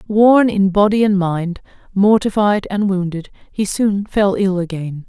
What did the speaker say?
Worn in body and mind, mortified and wounded, he soon fell ill again.